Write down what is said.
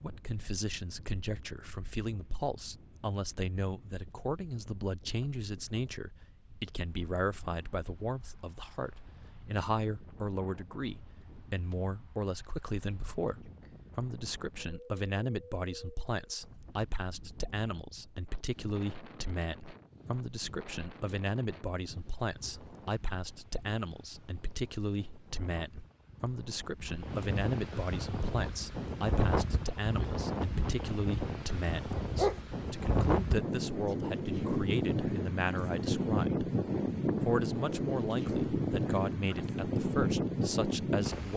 What can physicians conjecture from feeling the pulse, unless they know that according as the blood changes its nature, it can be rarefied by the warmth of the heart, in a higher or lower degree, and more or less quickly than before? From the description of inanimate bodies and plants, I passed to animals, and particularly to man. From the description of inanimate bodies and plants, I passed to animals, and particularly to man. From the description of inanimate bodies and plants, I passed to animals, and particularly to man. To conclude that this world had been created in the manner I described. For it is much more likely that God made it at the first such as